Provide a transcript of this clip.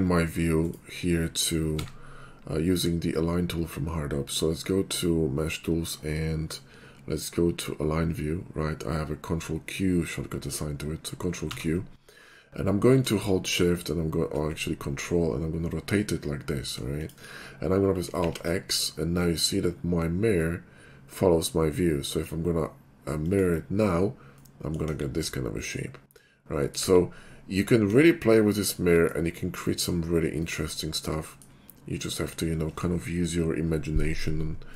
my view here to using the align tool from Hardup. So let's go to mesh tools and let's go to align view, right? I have a Control Q shortcut assigned to it, so Control Q. And I'm going to hold Shift and I'm going, or actually Control, and I'm going to rotate it like this, all right? And I'm going to press Alt X, and now you see that my mirror follows my view. So if I'm going to mirror it now, I'm going to get this kind of a shape, right? So you can really play with this mirror and you can create some really interesting stuff. You just have to, you know, kind of use your imagination and